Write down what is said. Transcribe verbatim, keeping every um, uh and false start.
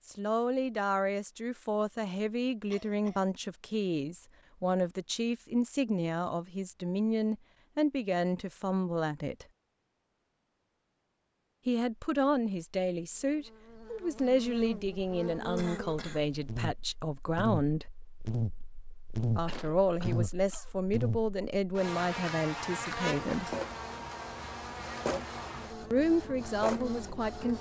Slowly Darius drew forth a heavy glittering bunch of keys, one of the chief insignia of his dominion, and began to fumble at it. He had put on his daily suit and was leisurely digging in an uncultivated patch of ground. After all, he was less formidable than Edwin might have anticipated. The room, for example, was quite convenient.